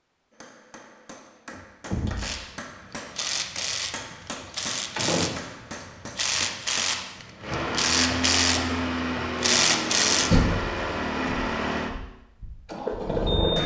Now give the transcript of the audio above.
(no speech)